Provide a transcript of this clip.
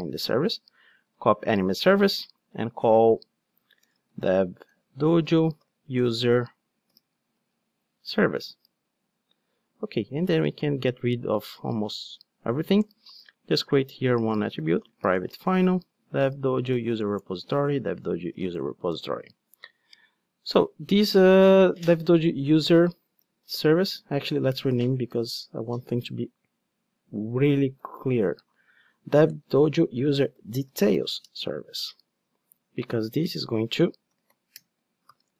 the service, copy anime service, and call dev dojo user service. Okay, and then we can get rid of almost everything. Just create here one attribute, private final, dev dojo user repository, dev dojo user repository. So this dev dojo user service, actually let's rename because I want things to be really clear. Dev dojo user details service, because this is going to